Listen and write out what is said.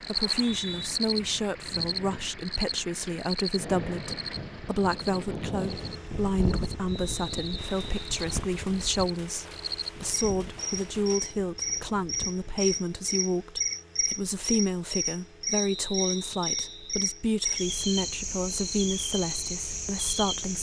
A profusion of snowy shirt frill rushed impetuously out of his doublet. A black velvet cloak, lined with amber satin, fell picturesquely from his shoulders. A sword with a jewelled hilt clanked on the pavement as he walked. It was a female figure, very tall and slight, but as beautifully symmetrical as a Venus Celestis, and a startling